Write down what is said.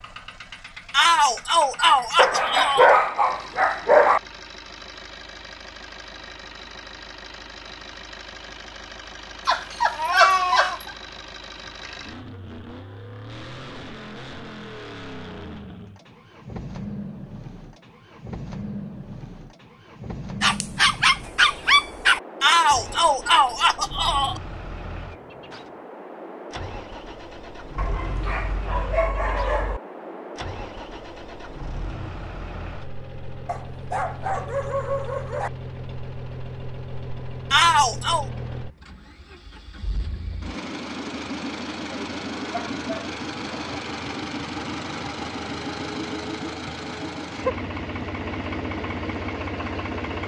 Ow! Ow! Ow! Ow!